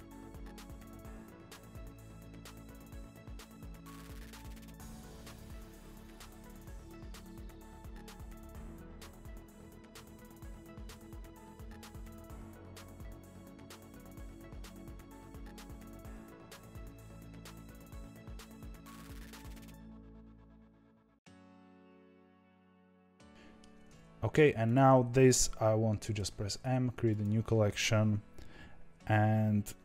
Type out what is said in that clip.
Okay, and now this I want to just press M, create a new collection, and